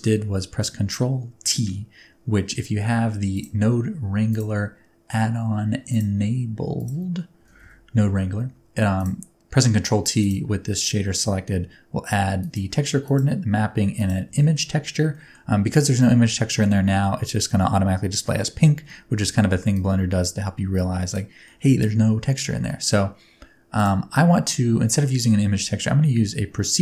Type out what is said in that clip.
did was press Control-T, which if you have the Node Wrangler add-on enabled, Node Wrangler, pressing Control-T with this shader selected will add the texture coordinate, the mapping, and an image texture. Because there's no image texture in there now, it's just going to automatically display as pink, which is kind of a thing Blender does to help you realize like, hey, there's no texture in there. So I want to, instead of using an image texture, I'm going to use a procedural